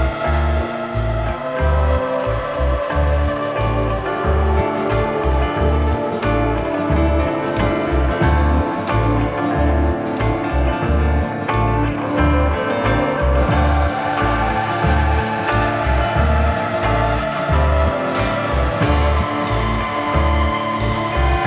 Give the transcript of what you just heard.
(no speech)